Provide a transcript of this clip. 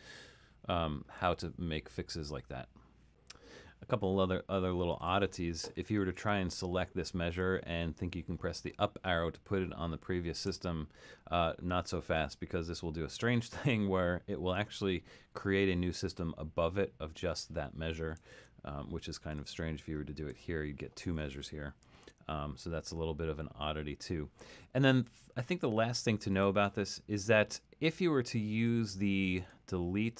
how to make fixes like that. A couple of other little oddities. If you were to try and select this measure and think you can press the up arrow to put it on the previous system, not so fast, because this will do a strange thing where it will actually create a new system above it of just that measure, which is kind of strange. If you were to do it here, you'd get 2 measures here. So that's a little bit of an oddity too. And then I think the last thing to know about this is that if you were to use the delete